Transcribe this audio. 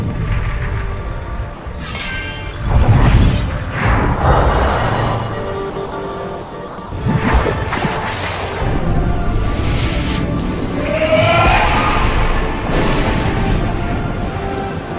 (no speech)